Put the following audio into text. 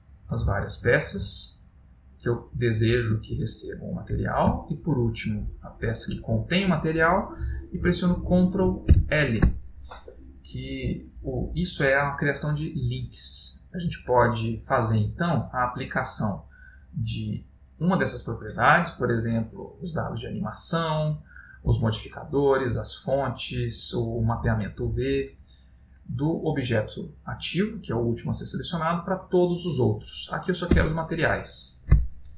as várias peças que eu desejo que recebam o material e, por último, a peça que contém o material e pressiono Ctrl L, que isso é a criação de links. A gente pode fazer, então, a aplicação de uma dessas propriedades, por exemplo, os dados de animação, os modificadores, as fontes, o mapeamento UV, do objeto ativo, que é o último a ser selecionado, para todos os outros. Aqui eu só quero os materiais.